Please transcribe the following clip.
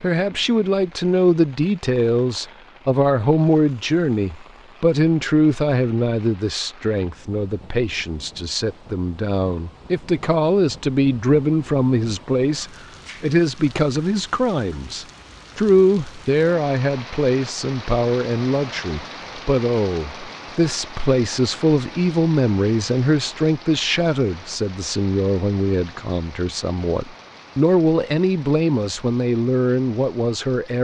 Perhaps she would like to know the details of our homeward journey, but in truth I have neither the strength nor the patience to set them down. If Tikal is to be driven from his place, it is because of his crimes. True, there I had place and power and luxury, but oh, this place is full of evil memories, and her strength is shattered, said the Signor when we had calmed her somewhat. Nor will any blame us when they learn what was her error.